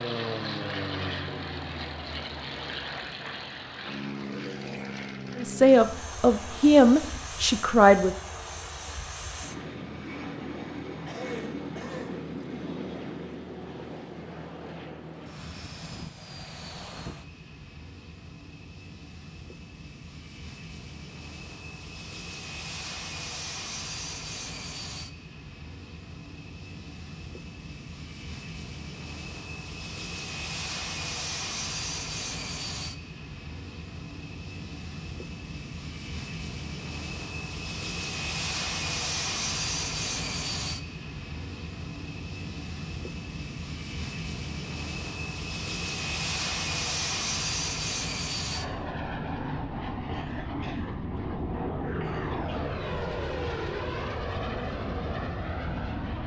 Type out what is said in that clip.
Say of him, she cried with